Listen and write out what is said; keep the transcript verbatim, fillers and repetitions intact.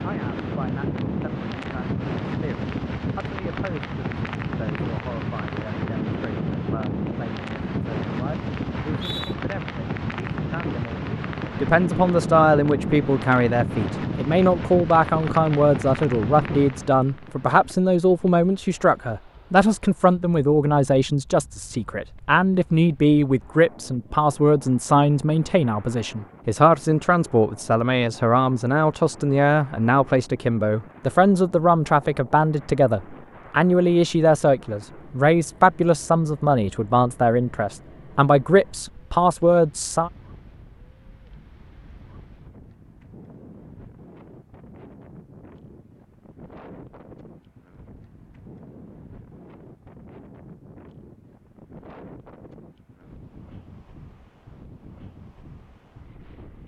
I am, by natural temperament and experience, utterly opposed to those who are horrified at every demonstration of birth, laziness, and social life, who seem to think that everything is contaminated. Depends upon the style in which people carry their feet. It may not call back unkind words uttered or rough deeds done, for perhaps in those awful moments you struck her. Let us confront them with organisations just as secret, and if need be, with grips and passwords and signs, maintain our position. His heart is in transport with Salome as her arms are now tossed in the air and now placed akimbo. The friends of the rum traffic have banded together, annually issue their circulars, raise fabulous sums of money to advance their interests, and by grips, passwords, signs,